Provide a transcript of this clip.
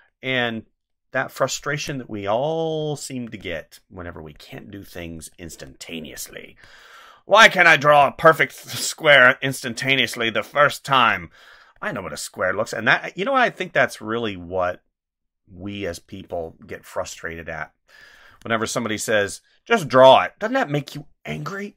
And that frustration that we all seem to get whenever we can't do things instantaneously. Why can't I draw a perfect square instantaneously the first time? I know what a square looks like. And that, you know, I think that's really what we as people get frustrated at. Whenever somebody says, just draw it. Doesn't that make you angry?